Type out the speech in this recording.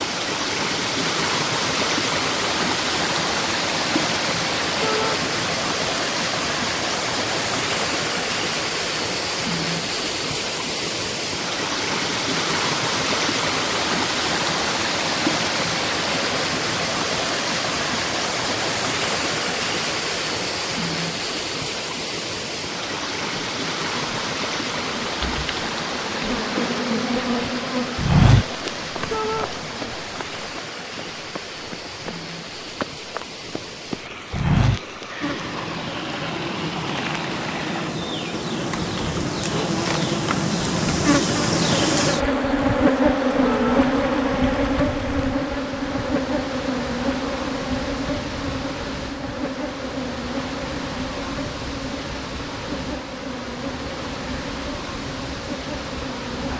(no speech)